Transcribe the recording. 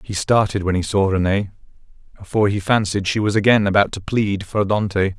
He started when he saw Renée, for he fancied she was again about to plead for Dante.